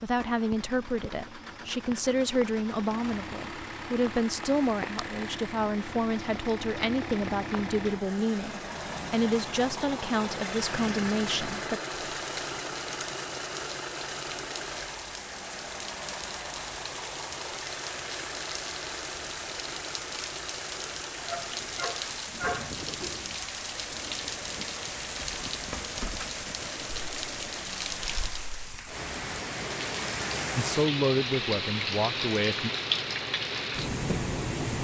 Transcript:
without having interpreted it. She considers her dream abominable. Would have been still more outraged if our informant had told her anything about the indubitable meaning, and it is just on account of this condemnation that so loaded with weapons walked away